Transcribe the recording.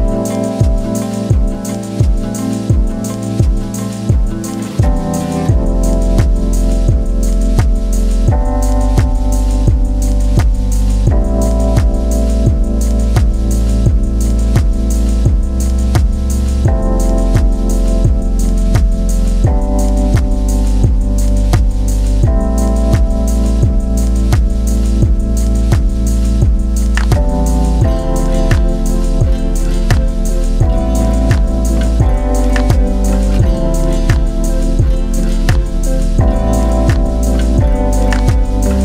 (no speech)